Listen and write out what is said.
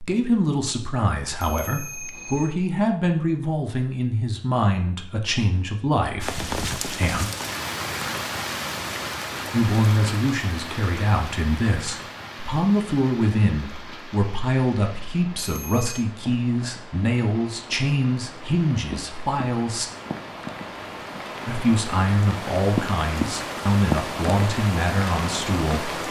gave him little surprise, however, for he had been revolving in his mind a change of life, and newborn resolutions carried out in this. Upon the floor within were piled up heaps of rusty keys, nails, chains, hinges, files, refuse iron of all kinds, thrown in a flaunting manner on a stool.